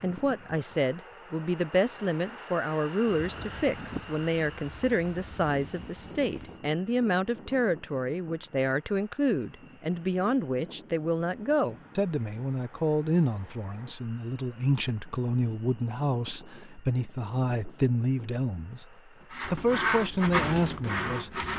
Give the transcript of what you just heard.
And what, I said, will be the best limit for our rulers to fix when they are considering the size of the state and the amount of territory which they are to include, and beyond which they will not go? Said to me when I called in on Florence in the little ancient colonial wooden house beneath the high, thin-leaved elms. The first question they asked me was,